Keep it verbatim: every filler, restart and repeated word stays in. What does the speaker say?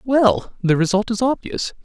Well, the result is obvious.